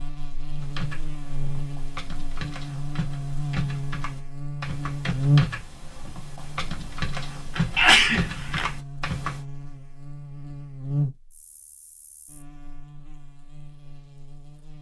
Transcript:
(no speech)